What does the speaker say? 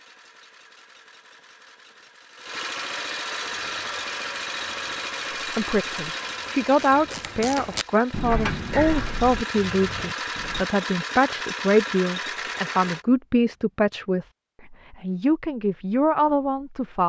And quickly, she got out a pair of grandfather's old velveteen breeches that had been patched a great deal, and found a good piece to patch with, and you can give your other one to father.